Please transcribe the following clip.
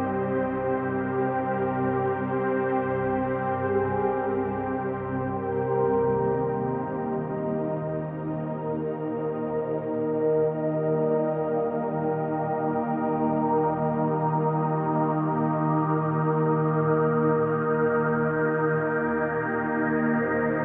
(no speech)